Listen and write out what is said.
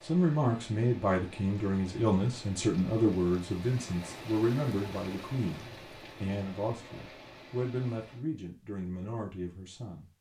Some remarks made by the king during his illness and certain other words of Vincent's were remembered by the queen, Anne of Austria, who had been left regent during the minority of her son.